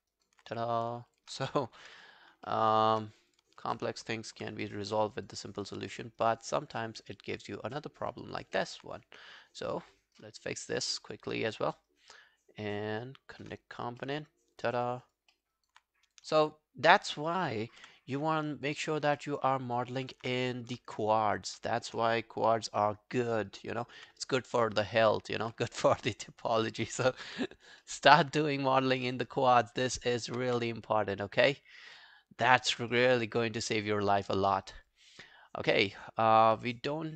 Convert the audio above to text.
Ta-da! So complex things can be resolved with the simple solution, but sometimes it gives you another problem like this one. So let's fix this quickly as well and connect component. Ta-da! So that's why you want to make sure that you are modeling in the quads. That's why quads are good, you know. It's good for the health, you know, good for the topology. So start doing modeling in the quads. This is really important, okay? That's really going to save your life a lot. Okay, we don't